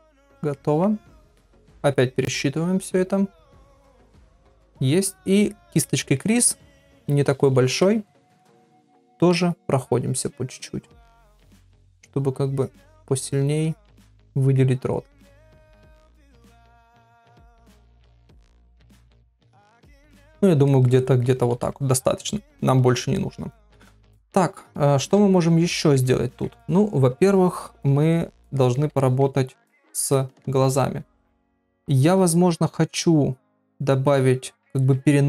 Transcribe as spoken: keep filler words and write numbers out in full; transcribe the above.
Готово. Опять пересчитываем все это. Есть. И кисточкой Крис, не такой большой, тоже проходимся по чуть-чуть, чтобы как бы посильней выделить рот. Ну, я думаю, где-то где-то вот так вот достаточно. Нам больше не нужно. Так, что мы можем еще сделать тут? Ну, во-первых, мы должны поработать с глазами. Я, возможно, хочу добавить как бы перенос